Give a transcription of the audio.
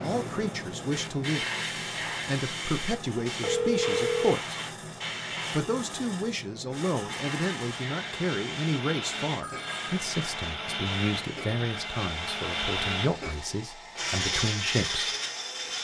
All creatures wish to live, and to perpetuate their species, of course. But those two wishes alone evidently do not carry any race far. This system has been used at various times for reporting yacht races and between ships.